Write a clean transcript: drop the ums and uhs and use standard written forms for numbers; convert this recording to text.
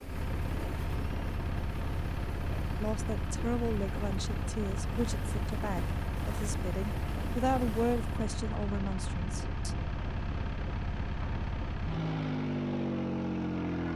Lost that terrible look of unshed tears, Bridget slipped her back at his bidding, without a word of question or remonstrance.